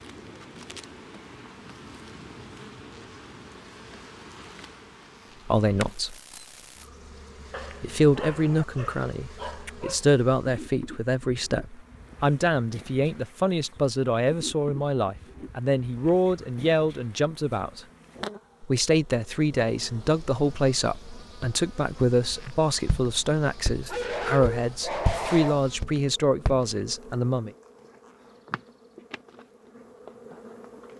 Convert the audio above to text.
Are they not? It filled every nook and cranny. It stirred about their feet with every step. I'm damned if he ain't the funniest buzzard I ever saw in my life. And then he roared and yelled and jumped about. We stayed there 3 days and dug the whole place up, and took back with us a basket full of stone axes, arrowheads, 3 large prehistoric vases, and the mummy.